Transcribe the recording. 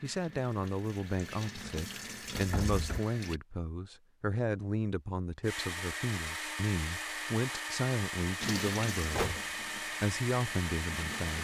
She sat down on the little bank opposite, in her most languid pose, her head leaned upon the tips of her fingers. Me went silently to the library, as he often did about that.